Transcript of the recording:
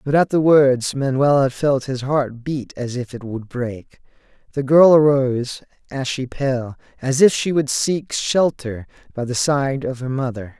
Without the words, Manuela felt his heart beat as if it would break. The girl arose, ashy pale, as if she would seek shelter by the side of her mother.